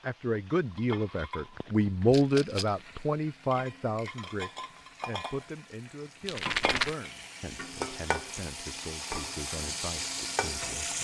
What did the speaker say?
After a good deal of effort, we molded about 25,000 bricks and put them into a kiln to burn. 10 cents to sold pieces on a price.